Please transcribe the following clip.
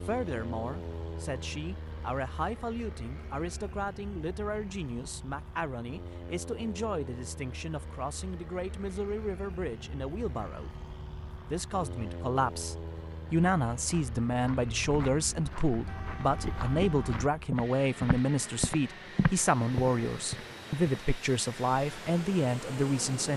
Furthermore, said she, our highfalutin, aristocratic literary genius, Macaroni, is to enjoy the distinction of crossing the Great Missouri River Bridge in a wheelbarrow. This caused me to collapse. Eunana seized the man by the shoulders and pulled, but, unable to drag him away from the minister's feet, he summoned warriors. Vivid pictures of life and the end of the recent century.